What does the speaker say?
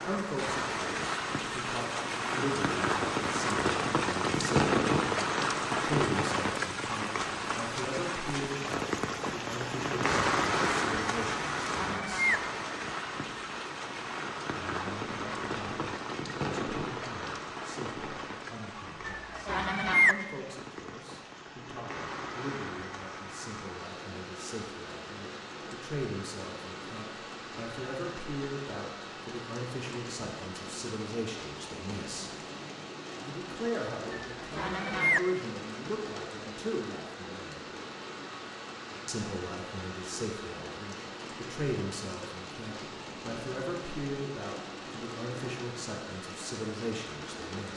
Betray themselves and forever peer about for the artificial excitements of civilization which they miss. I declare, however, that version of you look like them too, simple life and it is sacred, betray themselves and forever peer about for the artificial excitements of civilization which they miss.